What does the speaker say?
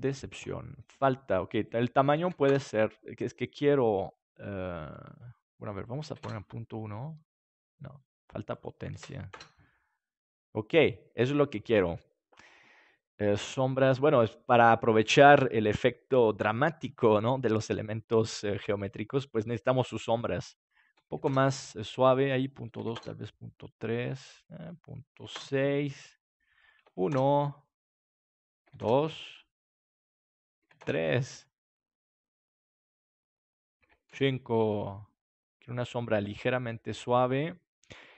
decepción, falta, ok, el tamaño puede ser, que es que quiero, bueno, a ver, vamos a poner en punto 1, no, falta potencia. Ok, eso es lo que quiero. Sombras, bueno, es para aprovechar el efecto dramático, ¿no?, de los elementos geométricos, pues necesitamos sus sombras. Un poco más suave ahí, punto 2, tal vez punto 3, punto 6, 1, 2, 3, 5. Quiero una sombra ligeramente suave.